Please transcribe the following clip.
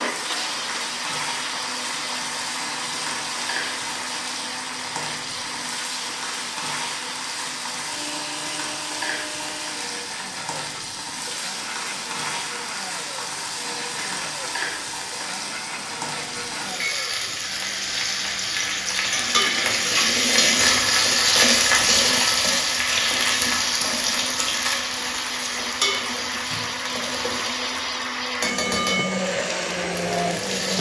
(no speech)